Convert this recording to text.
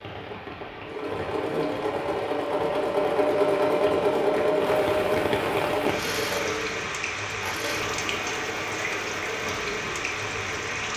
(no speech)